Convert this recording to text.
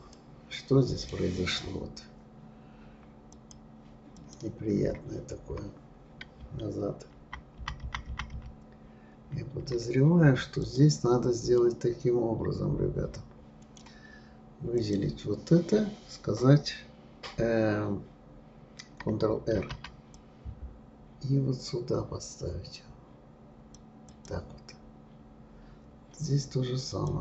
Что здесь произошло? Вот. Неприятное такое. Назад. Я подозреваю, что здесь надо сделать таким образом, ребята. Выделить вот это, сказать Ctrl-R. И вот сюда поставить. Так вот. Здесь то же самое.